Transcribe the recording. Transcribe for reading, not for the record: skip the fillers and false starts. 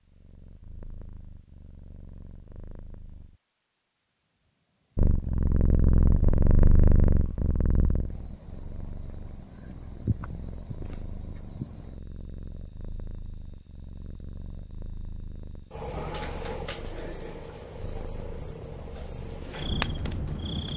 (no speech)